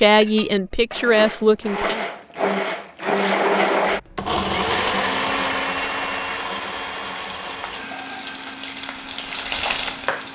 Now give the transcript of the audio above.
shaggy and picturesque-looking